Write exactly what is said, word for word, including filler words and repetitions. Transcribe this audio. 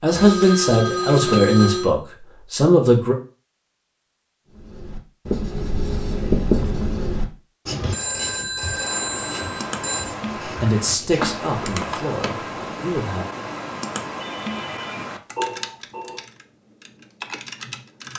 As has been said elsewhere in this book, some of the gr- and it sticks up in the floor, you will have